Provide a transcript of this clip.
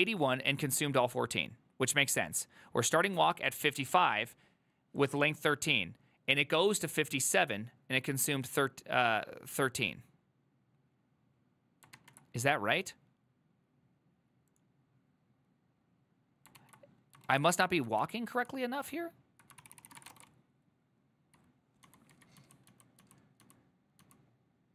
81 and consumed all 14, which makes sense. We're starting walk at 55 with length 13, and it goes to 57 and it consumed 13. Is that right? I must not be walking correctly enough here?